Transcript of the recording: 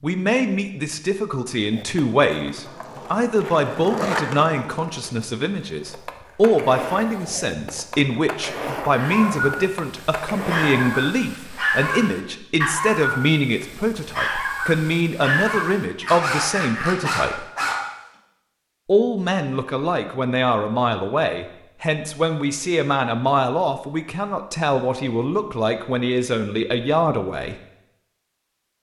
We may meet this difficulty in two ways, either by boldly denying consciousness of images, or by finding a sense in which, by means of a different accompanying belief, an image, instead of meaning its prototype, can mean another image of the same prototype. All men look alike when they are a mile away, hence when we see a man a mile off, we cannot tell what he will look like when he is only a yard away.